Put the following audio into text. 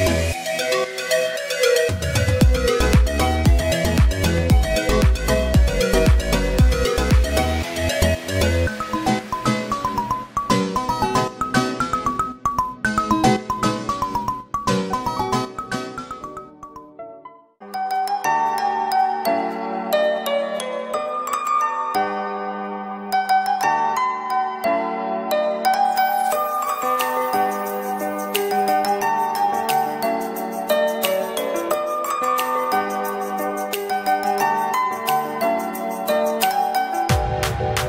(no speech)